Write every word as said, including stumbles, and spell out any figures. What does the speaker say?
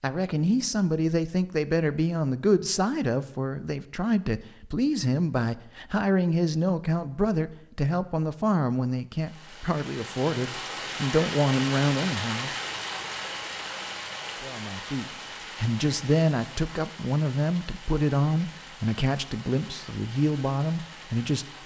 I reckon he's somebody they think they better be on the good side of, for they've tried to please him by hiring his no account brother to help on the farm when they can't hardly afford it and don't want him around anyhow. Well, my feet. And just then I took up one of them to put it on, and I catched a glimpse of the heel bottom, and it just